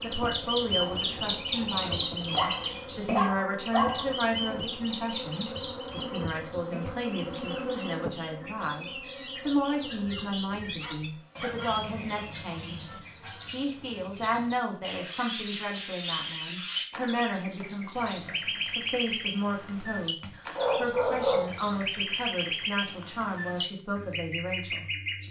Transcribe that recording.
The portfolio was a trust confided to me. The sooner I returned it to the writer of the confession, the sooner I told him plainly the conclusion at which I had arrived, the more at ease my mind would be. But the dog has never changed. He feels and knows there is something dreadful in that man. Her manner had become quieter. Her face was more composed. Her expression almost recovered its natural charm while she spoke of Lady Rachel.